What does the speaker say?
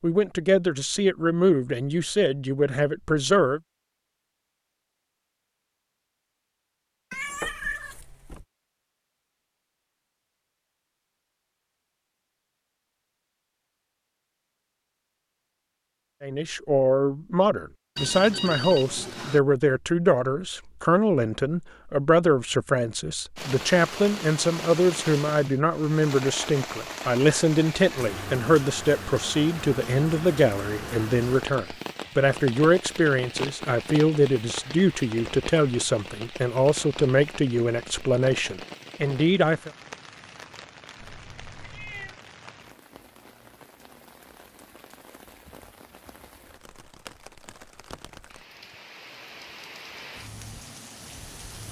We went together to see it removed, and you said you would have it preserved. Danish or modern. Besides my host, there were their 2 daughters, Colonel Linton, a brother of Sir Francis, the chaplain, and some others whom I do not remember distinctly. I listened intently and heard the step proceed to the end of the gallery and then return. But after your experiences, I feel that it is due to you to tell you something and also to make to you an explanation. Indeed, I felt...